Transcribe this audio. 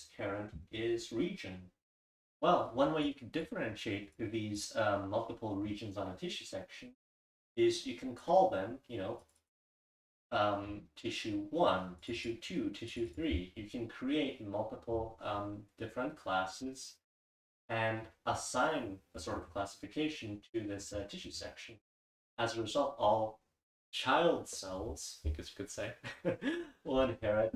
current is region. Well, one way you can differentiate these multiple regions on a tissue section is you can call them, tissue 1, tissue 2, tissue 3. You can create multiple different classes and assign a sort of classification to this tissue section. As a result, all child cells, I guess you could say, will inherit